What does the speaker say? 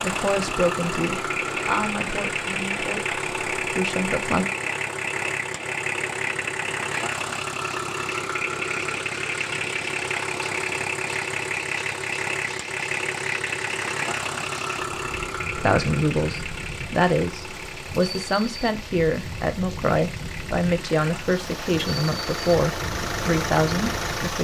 The forest broke into... Ah, my port. You shut the fuck. $1,000 that is, was the sum spent here at Mokrai by Michi on the first occasion the month before. 3,000.